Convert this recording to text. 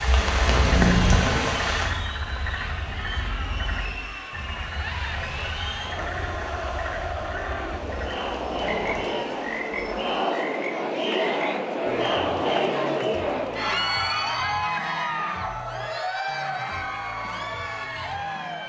(no speech)